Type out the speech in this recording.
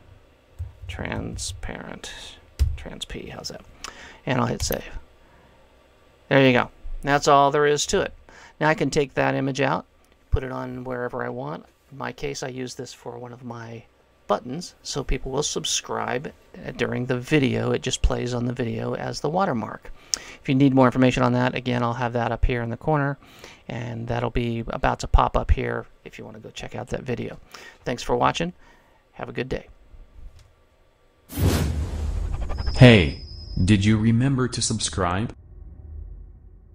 transparent, transp, how's that? And I'll hit save. There you go. That's all there is to it. Now I can take that image out, put it on wherever I want. In my case, I use this for one of my buttons, so people will subscribe during the video. It just plays on the video as the watermark. If you need more information on that, again, I'll have that up here in the corner, and that'll be about to pop up here if you want to go check out that video. Thanks for watching. Have a good day. Hey, did you remember to subscribe?